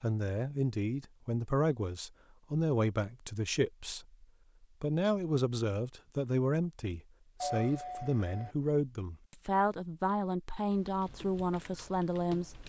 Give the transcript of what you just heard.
and there, indeed, went the piraguas on their way back to the ships. But now it was observed that they were empty, save for the men who rowed them. Felt a violent pain dart through one of her slender limbs.